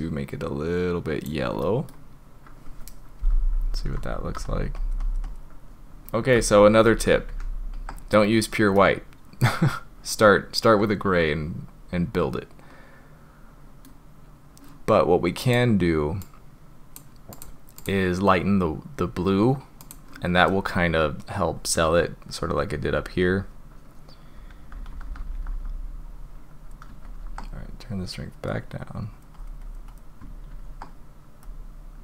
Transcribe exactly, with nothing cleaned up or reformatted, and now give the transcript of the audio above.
make it a little bit yellow. Let's see what that looks like. Okay, so another tip. Don't use pure white. start start with a gray and, and build it. But what we can do is lighten the, the blue, and that will kind of help sell it, sort of like I did up here. Alright, turn the strength back down.